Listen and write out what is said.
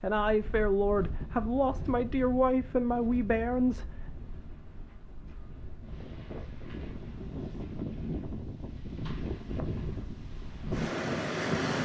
And I, fair lord, have lost my dear wife and my wee bairns.